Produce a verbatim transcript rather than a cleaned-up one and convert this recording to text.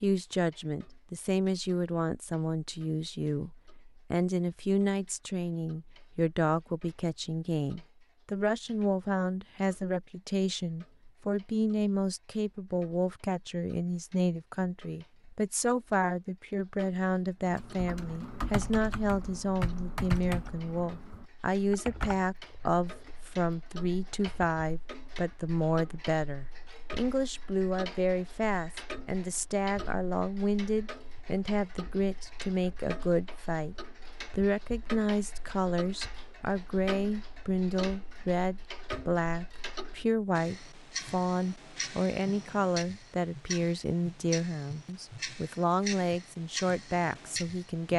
Use judgment, the same as you would want someone to use you. And in a few nights' training, your dog will be catching game. The Russian Wolfhound has a reputation for being a most capable wolf catcher in his native country, but so far the purebred hound of that family has not held his own with the American wolf. I use a pack of from three to five, but the more the better. English Blue are very fast, and the Stag are long-winded and have the grit to make a good fight. The recognized colors are gray, brindle, red, black, pure white, fawn, or any color that appears in the deerhounds, with long legs and short backs so he can get